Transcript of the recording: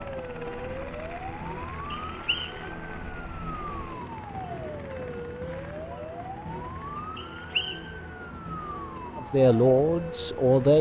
Of their lords, or they